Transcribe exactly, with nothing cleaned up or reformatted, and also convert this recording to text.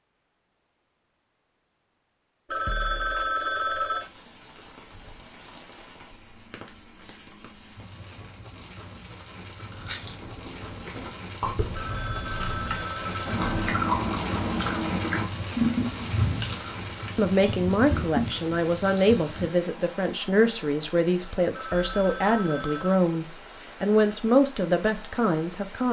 Of making my collection, I was unable to visit the French nurseries where these plants are so admirably grown, and whence most of the best kinds have come.